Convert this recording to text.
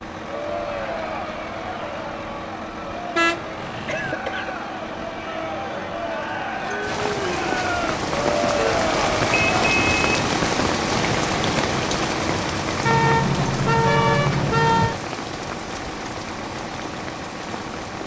(no speech)